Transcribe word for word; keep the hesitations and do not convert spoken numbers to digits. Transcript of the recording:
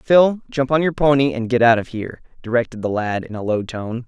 "Phil, jump on your pony and get out of here," directed the lad in a low tone.